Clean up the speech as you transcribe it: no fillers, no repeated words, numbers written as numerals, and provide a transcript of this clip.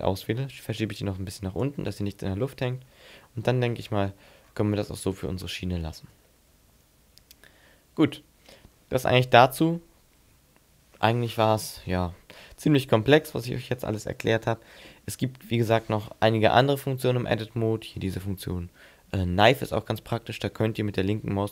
auswähle, verschiebe ich die noch ein bisschen nach unten, dass sie nicht in der Luft hängt. Und dann denke ich mal, können wir das auch so für unsere Schiene lassen. Gut, das eigentlich dazu. Eigentlich war es ja ziemlich komplex, was ich euch jetzt alles erklärt habe. Es gibt, wie gesagt, noch einige andere Funktionen im Edit Mode. Hier diese Funktion Knife ist auch ganz praktisch. Da könnt ihr mit der linken